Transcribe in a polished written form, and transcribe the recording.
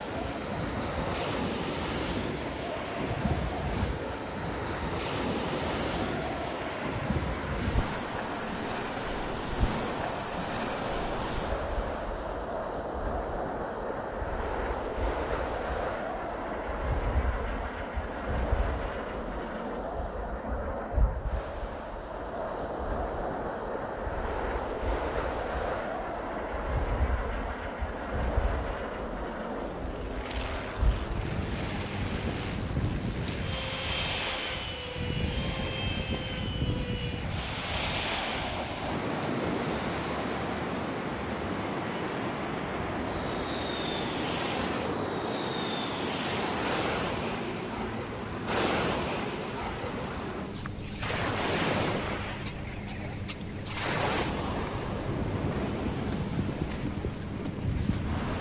(no speech)